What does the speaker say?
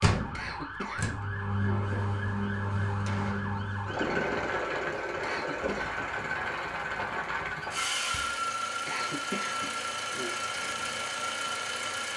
(no speech)